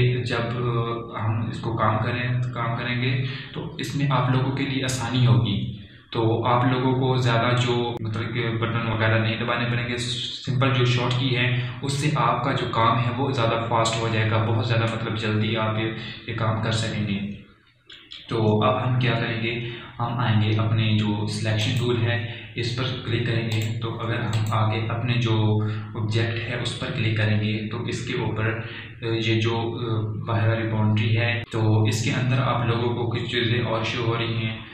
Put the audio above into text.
जब हम इसको काम करेंगे तो इसमें आप लोगों के लिए आसानी होगी। तो आप लोगों को ज़्यादा जो मतलब कि बटन वगैरह नहीं दबाने पड़ेंगे, सिंपल जो शॉर्ट की है उससे आपका जो काम है वो ज़्यादा फास्ट हो जाएगा, बहुत ज़्यादा मतलब जल्दी आप ये काम कर सकेंगे। तो अब हम क्या करेंगे, हम आएंगे अपने जो सिलेक्शन टूल है इस पर क्लिक करेंगे। तो अगर हम आगे अपने जो ऑब्जेक्ट है उस पर क्लिक करेंगे तो इसके ऊपर ये जो बाहर वाली बाउंड्री है तो इसके अंदर आप लोगों को कुछ चीज़ें और शो हो रही हैं।